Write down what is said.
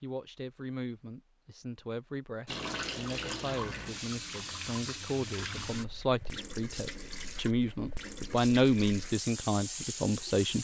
He watched every movement, listened to every breath, and never failed to administer the strongest cordials upon the slightest pretext, which amusement, but by no means disinclined for the conversation.